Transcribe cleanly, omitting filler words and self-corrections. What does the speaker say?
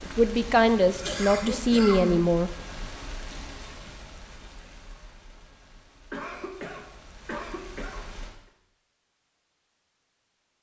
It would be kindest not to see me anymore.